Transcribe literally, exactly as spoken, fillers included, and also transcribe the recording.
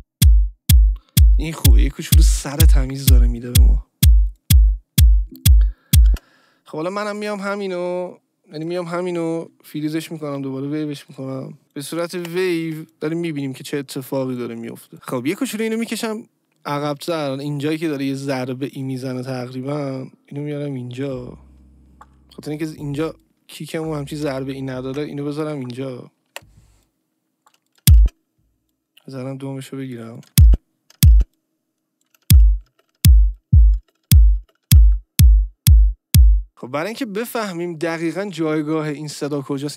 این خوبه، یه کوچولو سر تمیز داره میده به ما. خب حالا منم میام همینو یعنی میام همینو فریزش میکنم، دوباره ویوش میکنم. به صورت ویو داریم میبینیم که چه اتفاقی داره میفته. خب یه کوچولو اینو میکشم عقب‌تر، اینجایی که داره یه ضربه ای میزنه تقریبا اینو میارم اینجا، خاطر اینکه اینجا کیکمو همچین ضربه ای نداره. اینو بذارم اینجا، بذارم دومشو بگیرم. خب برای اینکه بفهمیم دقیقاً جایگاه این صدا کجاست